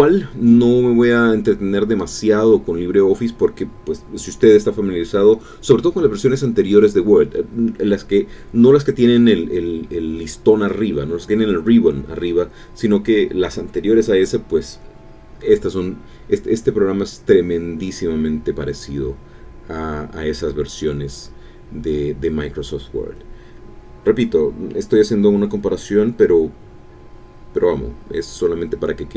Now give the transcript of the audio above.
No me voy a entretener demasiado con LibreOffice porque, pues, si usted está familiarizado, sobre todo con las versiones anteriores de Word, no las que tienen el listón arriba, no las que tienen el ribbon arriba, sino que las anteriores a ese, pues, este programa es tremendísimamente parecido a esas versiones de Microsoft Word. Repito, estoy haciendo una comparación, pero vamos, es solamente para que